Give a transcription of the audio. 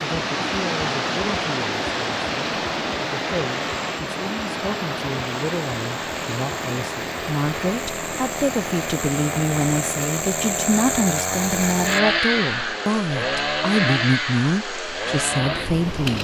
about the 2 hours of little to no sleep. The third, which anyone spoken to in the little line did not fall asleep. Margaret, I beg of you to believe me when I say that you do not understand the matter at all. But I did not know, she said faintly.